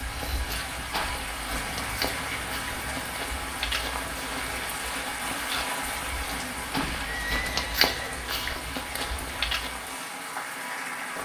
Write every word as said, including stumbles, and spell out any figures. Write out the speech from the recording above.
(no speech)